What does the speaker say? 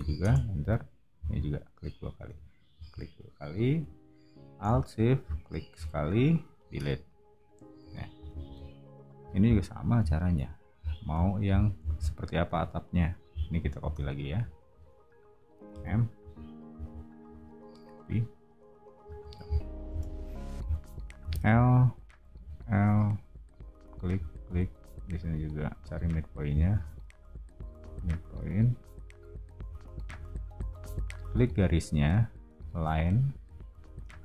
juga, enter. Ini juga klik 2 kali, klik 2 kali, Alt Shift, klik sekali, delete. Nah, ini juga sama caranya. Mau yang seperti apa atapnya? Ini kita copy lagi ya. Copy. L, klik di sini juga, cari midpointnya, midpoint, klik garisnya, line,